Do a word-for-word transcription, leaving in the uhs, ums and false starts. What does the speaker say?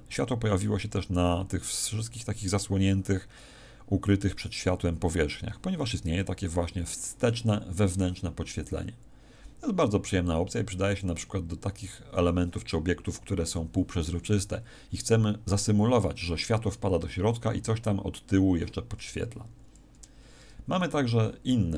Światło pojawiło się też na tych wszystkich takich zasłoniętych, ukrytych przed światłem powierzchniach, ponieważ istnieje takie właśnie wsteczne, wewnętrzne podświetlenie. To jest bardzo przyjemna opcja i przydaje się na przykład do takich elementów czy obiektów, które są półprzezroczyste i chcemy zasymulować, że światło wpada do środka i coś tam od tyłu jeszcze podświetla. Mamy także inne